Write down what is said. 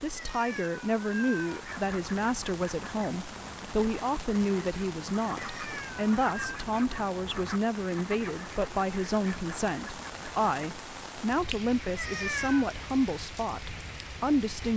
This Tiger never knew that his master was at home, though he often knew that he was not, and thus Tom Towers was never invaded but by his own consent. Mount Olympus is a somewhat humble spot, undistinguished